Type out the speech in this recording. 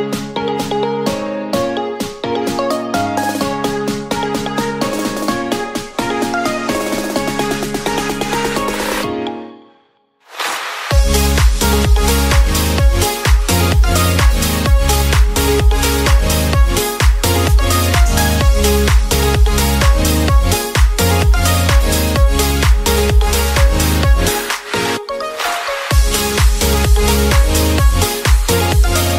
(no speech)